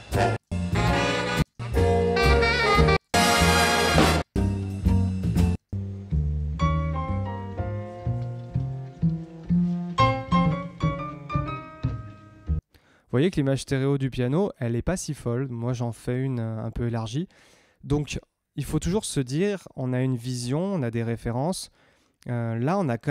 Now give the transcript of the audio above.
Vous voyez que l'image stéréo du piano, elle n'est pas si folle. Moi, j'en fais une un peu élargie. Donc, il faut toujours se dire, on a une vision, on a des références. Là, on a quand